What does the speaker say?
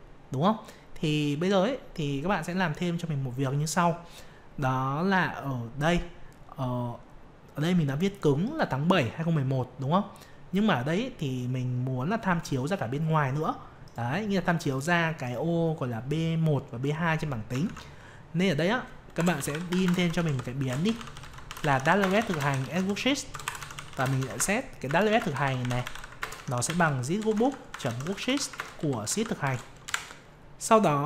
đúng không? Thì bây giờ ấy thì các bạn sẽ làm thêm cho mình một việc như sau. Đó là ở đây mình đã viết cứng là tháng 7 2011 đúng không? Nhưng mà ở đây thì mình muốn là tham chiếu ra cả bên ngoài nữa. Đấy, như là tham chiếu ra cái ô gọi là B1 và B2 trên bảng tính. Nên ở đây á, các bạn sẽ in thêm cho mình một cái biến đi là WS thực hành sworksheet. Và mình lại set cái WS thực hành này nó sẽ bằng zip workbook.worksheet của sheet thực hành. Sau đó